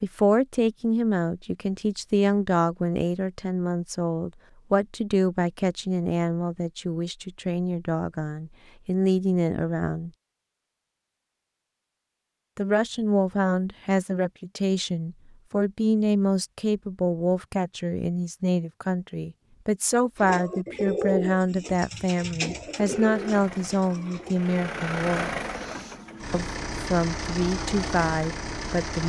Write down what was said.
Before taking him out, you can teach the young dog when 8 or 10 months old what to do by catching an animal that you wish to train your dog on and leading it around. The Russian Wolfhound has a reputation for being a most capable wolf catcher in his native country, but so far the purebred hound of that family has not held his own with the American wolf from 3 to 5, but the